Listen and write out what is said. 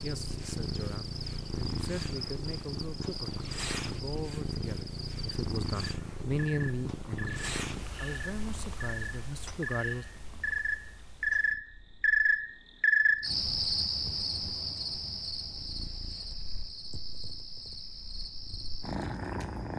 Yes, said Joram. As you said, we could make a little trip of it and go over together, if it was done. Minnie and me and you. I was very much surprised that Mr. Fugatti was...